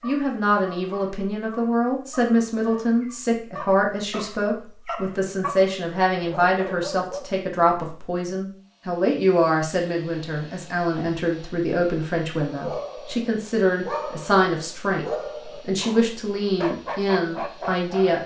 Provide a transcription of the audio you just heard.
"You have not an evil opinion of the world?" said Miss Middleton, sick at heart as she spoke, with the sensation of having invited herself to take a drop of poison. "How late you are," said Midwinter, as Ellen entered through the open French window. She considered a sign of strength, and she wished to lean in idea